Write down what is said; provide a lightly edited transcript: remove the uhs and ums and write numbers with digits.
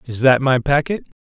Is that my packet?